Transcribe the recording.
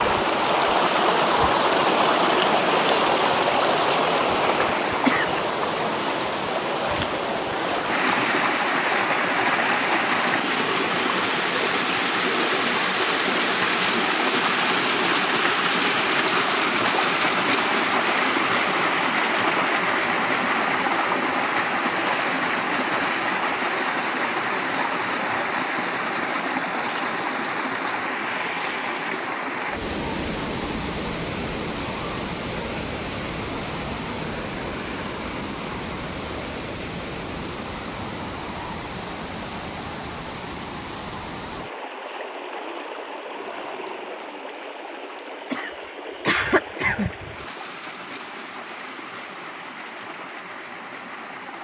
(no speech)